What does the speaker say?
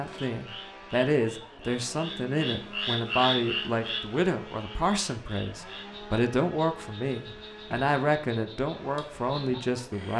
happening. That is, there's something in it when a body like the widow or the parson prays, but it don't work for me, and I reckon it don't work for only just the right.